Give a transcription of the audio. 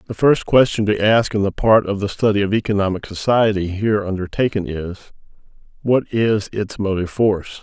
The first question to ask in the part of the study of economic society here undertaken is, what is its motive force?